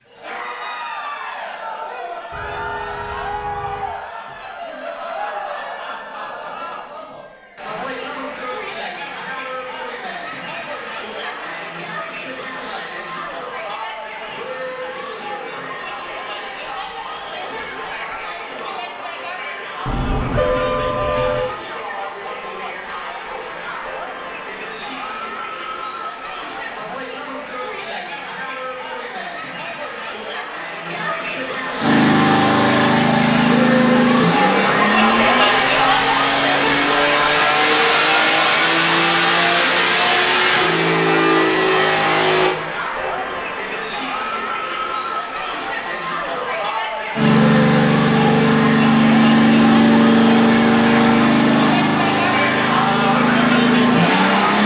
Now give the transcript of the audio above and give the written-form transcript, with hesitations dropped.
(no speech)